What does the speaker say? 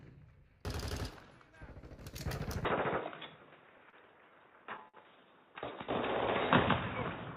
(no speech)